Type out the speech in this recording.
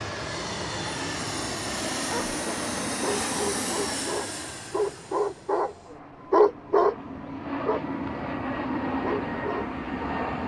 (no speech)